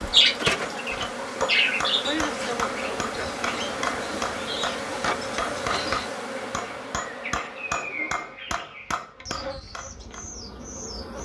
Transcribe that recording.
(no speech)